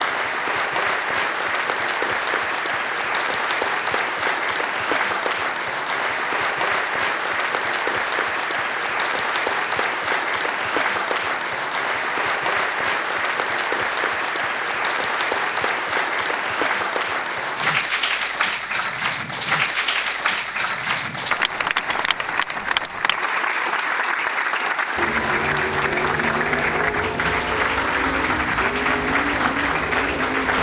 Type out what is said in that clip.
(no speech)